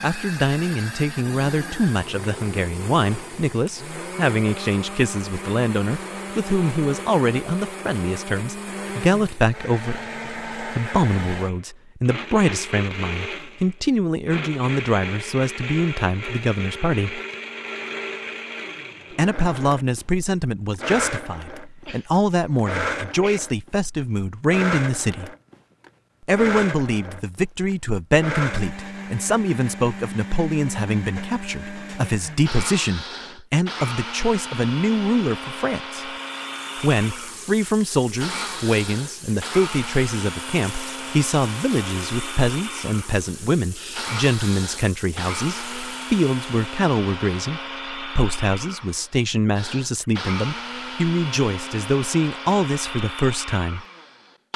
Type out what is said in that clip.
After dining and taking rather too much of the Hungarian wine, Nicholas, having exchanged kisses with the landowner, with whom he was already on the friendliest terms, galloped back over abominable roads in the brightest frame of mind, continually urging on the driver so as to be in time for the governor's party. Anna Pavlovna's presentiment was justified, and all that morning a joyously festive mood reigned in the city. Everyone believed the victory to have been complete, and some even spoke of Napoleon's having been captured, of his deposition, and of the choice of a new ruler for France. When, free from soldiers, wagons, and the filthy traces of a camp, he saw villages with peasants and peasant women, gentlemen's country houses, fields where cattle were grazing, post houses with station masters asleep in them, he rejoiced as though seeing all this for the first time.